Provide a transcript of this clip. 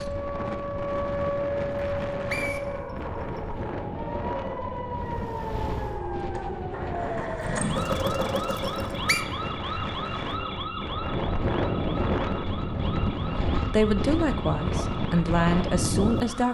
They would do likewise and land as soon as dark